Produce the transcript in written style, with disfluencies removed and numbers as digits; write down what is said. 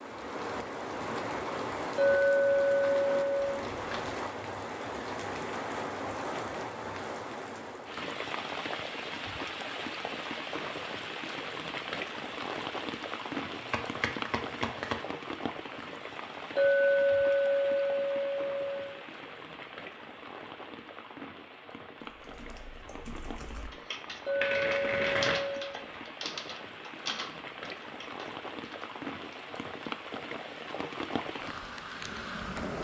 (no speech)